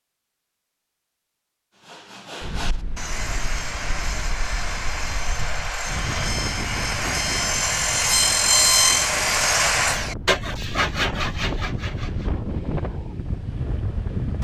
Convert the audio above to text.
(no speech)